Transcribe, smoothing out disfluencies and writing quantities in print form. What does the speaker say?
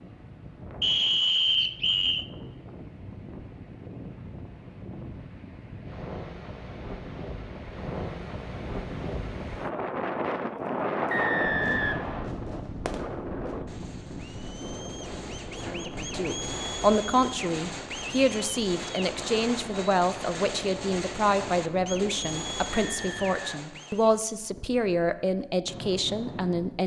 On the contrary, he had received, in exchange for the wealth of which he had been deprived by the Revolution, a princely fortune. He was his superior in education and in